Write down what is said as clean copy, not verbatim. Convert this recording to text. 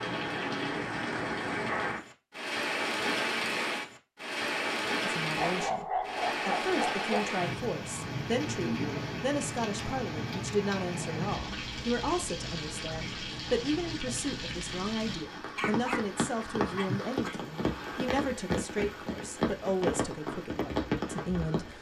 At first the king tried force, then treaty, then a Scottish parliament which did not answer at all. You are also to understand that even in pursuit of this wrong idea, enough in itself to have ruined any king, he never took a straight course, but always took a crooked one. To England,